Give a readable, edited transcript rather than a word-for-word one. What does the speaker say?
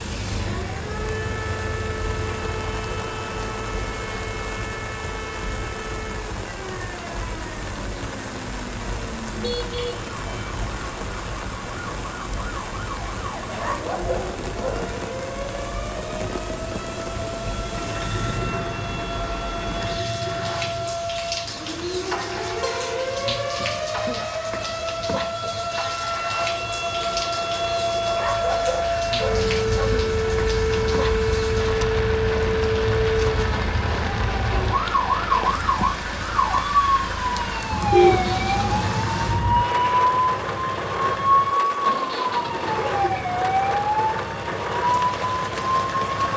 (no speech)